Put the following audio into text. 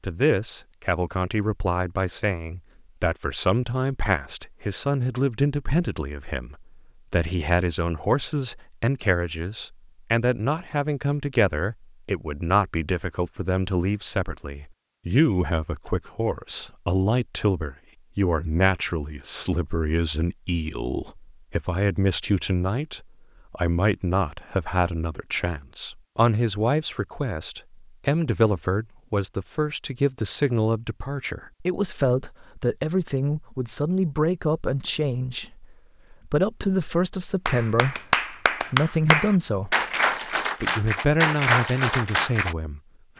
To this, Cavalcanti replied by saying that for some time past his son had lived independently of him, that he had his own horses and carriages, and that not having come together, it would not be difficult for them to leave separately. "You have a quick horse, a light tilbury. You are naturally as slippery as an eel. If I had missed you tonight, I might not have had another chance." On his wife's request, M. de Villefort was the first to give the signal of departure. It was felt that everything would suddenly break up and change, but up to the 1st of September, nothing had done so. "But you had better not have anything to say to him,